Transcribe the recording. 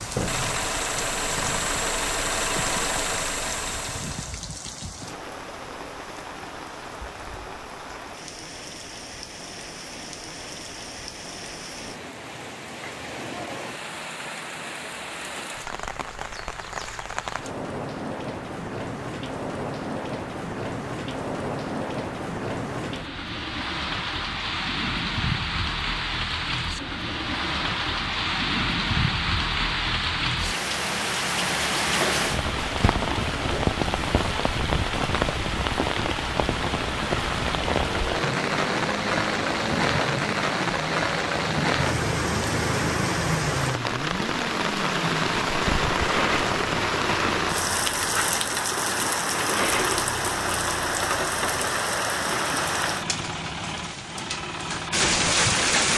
(no speech)